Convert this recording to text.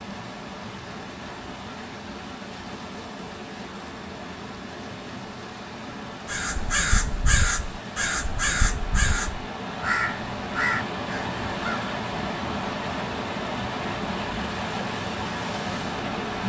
(no speech)